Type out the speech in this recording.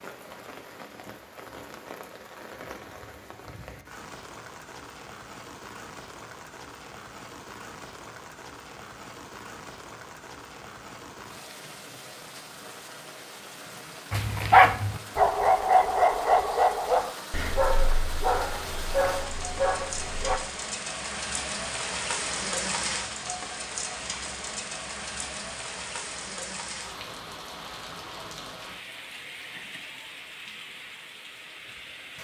(no speech)